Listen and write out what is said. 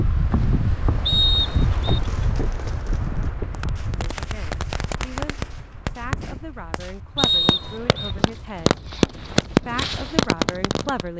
Instead, he was back of the robber and cleverly threw it over his head. Back of the robber and cleverly